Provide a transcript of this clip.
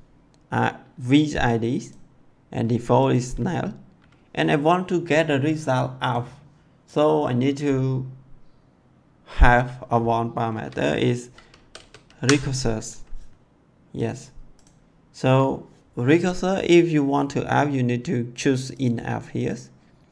visa IDs, and default is null, and I want to get a result out. So I need to have a one parameter is recursus. Yes. So recursor, if you want to add, you need to choose in app here.